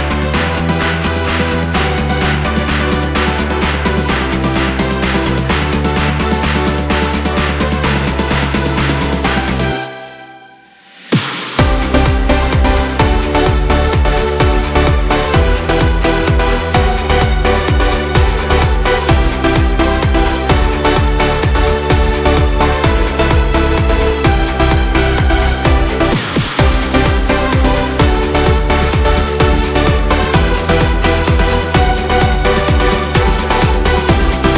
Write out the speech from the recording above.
(no speech)